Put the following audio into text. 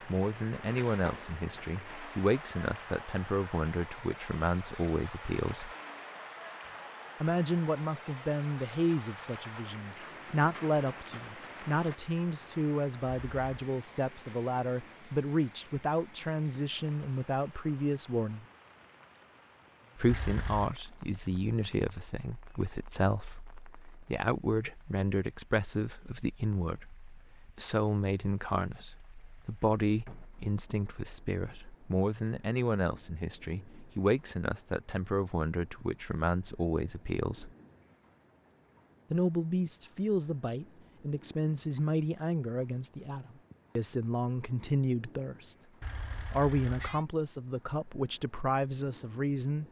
more than anyone else in history, he wakes in us that temper of wonder to which romance always appeals. Imagine what must have been the haze of such a vision, not led up to, not attained to as by the gradual steps of a ladder, but reached without transition and without previous warning. Proof in art is the unity of a thing with itself, the outward rendered expressive of the inward, the soul made incarnate, the body instinct with spirit. More than anyone else in history, he wakes in us that temper of wonder to which romance always appeals. The noble beast feels the bite and expends his mighty anger against the atom, this in long-continued thirst. Are we an accomplice of the cup which deprives us of reason,